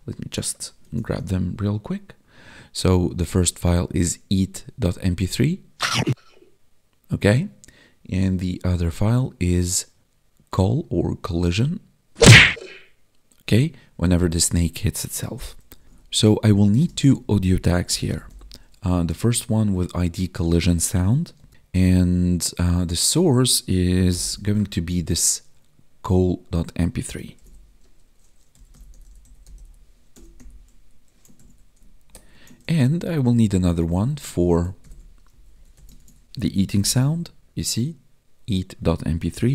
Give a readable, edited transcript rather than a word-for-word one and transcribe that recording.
Let me just grab them real quick. So the first file is eat.mp3. Okay. And the other file is call or collision. Okay. Whenever the snake hits itself. So I will need two audio tags here. The first one with ID collision sound. And the source is going to be this call.mp3. And I will need another one for the eating sound. You see, eat.mp3.